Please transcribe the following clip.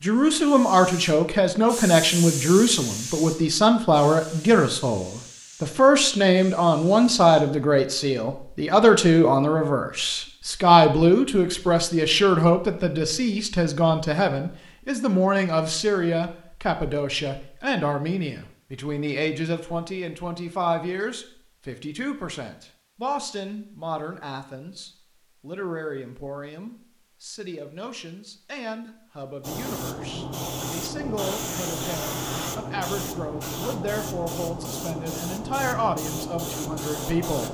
Jerusalem artichoke has no connection with Jerusalem, but with the sunflower girasol, the first named on one side of the Great Seal, the other two on the reverse. Sky blue, to express the assured hope that the deceased has gone to heaven, is the mourning of Syria, Cappadocia, and Armenia. Between the ages of 20 and 25 years, 52%. Boston, modern Athens, literary emporium, city of notions, and hub of the universe. A single head of hair of average growth would therefore hold suspended an entire audience of 200 people.